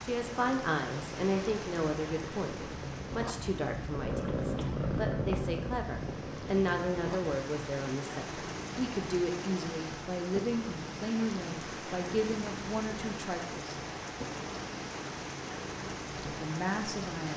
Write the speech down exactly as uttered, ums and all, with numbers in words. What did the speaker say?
She has fine eyes, and I think no other good point, much too dark for my taste. But they say clever, and not another word was there on the subject. We could do it easily, by living in a plainer way, by giving up one or two trifles. The mass of iron